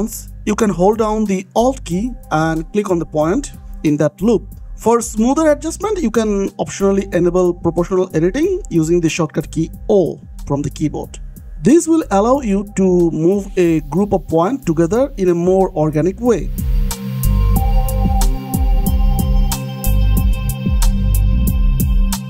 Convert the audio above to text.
You can hold down the Alt key and click on the point in that loop. For smoother adjustment, you can optionally enable proportional editing using the shortcut key O from the keyboard. This will allow you to move a group of points together in a more organic way.